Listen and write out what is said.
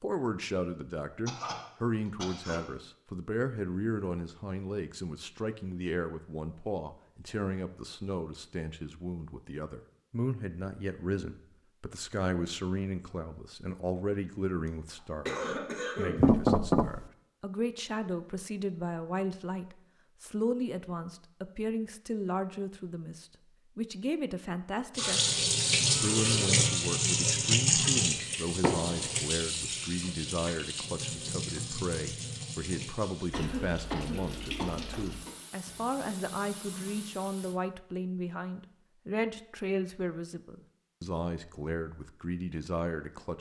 "Forward!" shouted the doctor, hurrying towards Hatteras, for the bear had reared on his hind legs and was striking the air with one paw and tearing up the snow to stanch his wound with the other. Moon had not yet risen, but the sky was serene and cloudless and already glittering with stars, magnificent stars. A great shadow, preceded by a wild light, slowly advanced, appearing still larger through the mist, which gave it a fantastic aspect. Bruin went to work with extreme prudence, though his eyes glared with greedy desire to clutch the coveted prey, for he had probably been fasting a month, if not 2. As far as the eye could reach on the white plain behind, red trails were visible. His eyes glared with greedy desire to clutch